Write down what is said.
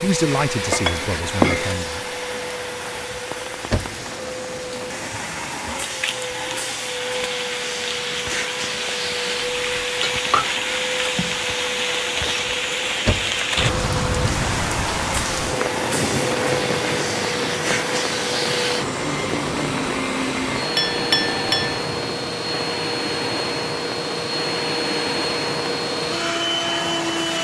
He was delighted to see his brothers when they came back.